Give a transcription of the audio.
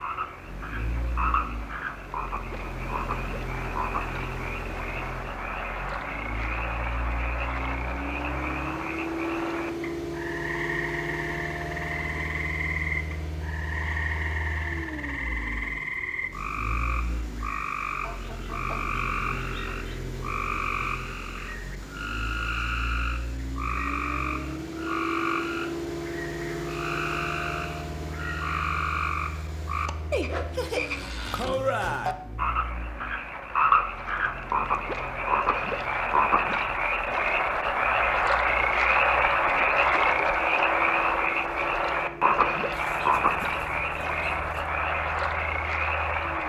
All right.